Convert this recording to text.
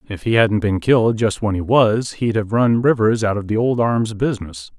If he hadn't been killed just when he was, he'd have run Rivers out of the old arms business.